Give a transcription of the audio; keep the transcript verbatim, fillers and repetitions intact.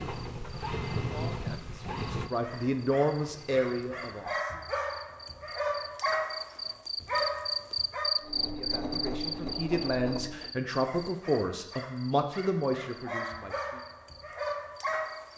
Calm atmosphere. This is right from the enormous area of Austin. The evaporation from heated lands and tropical forests of much of the moisture produced by